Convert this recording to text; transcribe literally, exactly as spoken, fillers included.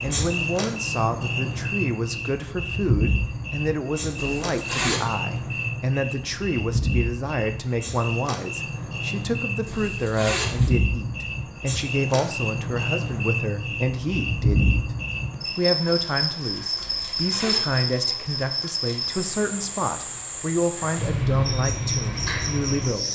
And when one saw that the tree was good for food, and that it was a delight to the eye, and that the tree was to be desired to make one wise, she took of the fruit thereof, and did eat. And she gave also unto her husband with her, and he did eat. We have no time to lose. Be so kind as to conduct this lady to a certain spot, where you will find a dome-like tomb, newly built.